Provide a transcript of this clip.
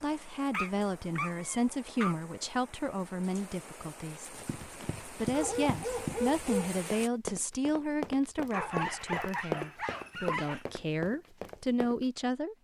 Life had developed in her a sense of humor which helped her over many difficulties. But as yet, nothing had availed to steel her against a reference to her hair. We don't care to know each other?